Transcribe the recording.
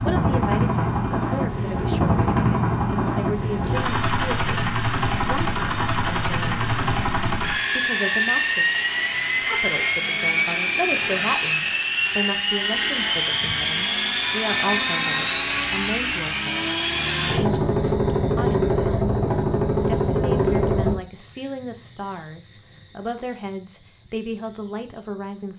One of the invited guests observed that it was Shrove Tuesday, and that there would be a jam of vehicles. "Why?" asked Angelina. "Because of the matchsticks." "Capital!" said the grandfather. "Let us go that way." "There must be elections for this in heaven." "We are all candidates." "And they who are called?" "The angels." "I am the angel." Destiny appeared to them like a ceiling of stars. Above their heads they beheld the light of a rising